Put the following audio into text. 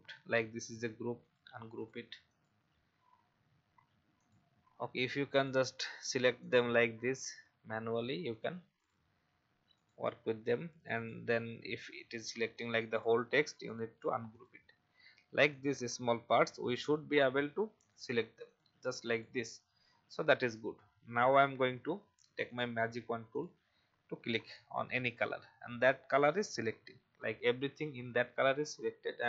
like this is a group, ungroup it. Okay, if you can just select them like this manually, you can work with them, and then if it is selecting like the whole text, you need to ungroup it. Like these small parts we should be able to select them just like this, so that is good. Now I am going to take my magic wand tool to click on any color, and that color is selected, like everything in that color is selected.